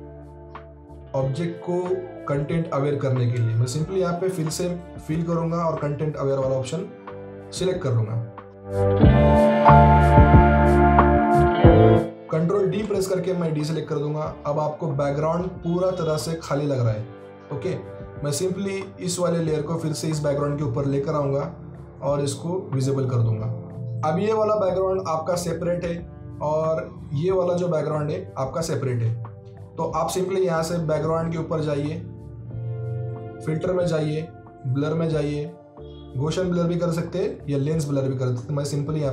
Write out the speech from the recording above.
Object को content aware करने के लिए मैं सिंपली यहाँ पे फिल से फिल करूँगा और कंटेंट अवेयर वाला ऑप्शन सिलेक्ट कर लूँगा। कंट्रोल डी प्रेस करके मैं डी सेलेक्ट कर दूंगा। अब आपको बैकग्राउंड पूरा तरह से खाली लग रहा है। ओके, मैं सिंपली इस वाले लेयर को फिर से इस बैकग्राउंड के ऊपर लेकर आऊँगा और इसको विजिबल कर दूंगा। अब ये वाला बैकग्राउंड आपका सेपरेट है और ये वाला जो बैकग्राउंड है आपका सेपरेट है। तो आप सिंपली यहाँ से बैकग्राउंड के ऊपर जाइए, फिल्टर में जाइए, ब्लर में जाइए, गॉसियन ब्लर भी कर सकते हैं या लेंस ब्लर भी कर सकते हैं। मैं सिंपली